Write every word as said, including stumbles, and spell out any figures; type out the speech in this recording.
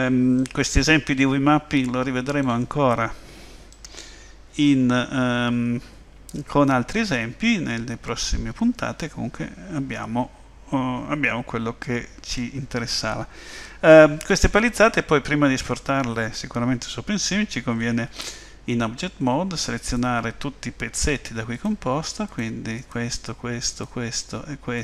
Um, questi esempi di Wemapping lo rivedremo ancora in, um, con altri esempi nelle prossime puntate. Comunque abbiamo, uh, abbiamo quello che ci interessava. Uh, queste palizzate poi, prima di esportarle sicuramente su OpenSim, ci conviene in Object Mode selezionare tutti i pezzetti da cui composta, quindi questo, questo, questo e questo.